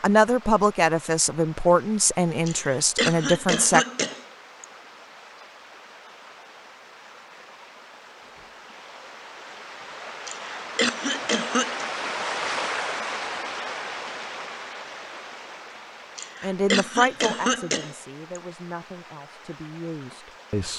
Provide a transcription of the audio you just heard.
Another public edifice of importance and interest in a different sector. And in the frightful exigency, there was nothing else to be used.